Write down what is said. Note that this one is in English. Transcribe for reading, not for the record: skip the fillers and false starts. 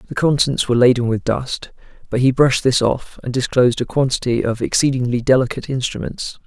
The contents were laden with dust, but he brushed this off and disclosed a quantity of exceedingly delicate instruments.